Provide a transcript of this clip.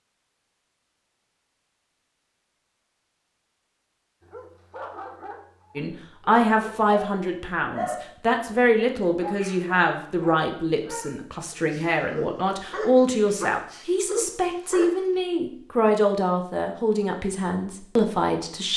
I have £500. That's very little because you have the ripe lips and the clustering hair and whatnot, all to yourself." "He suspects even me," cried old Arthur, holding up his hands, qualified to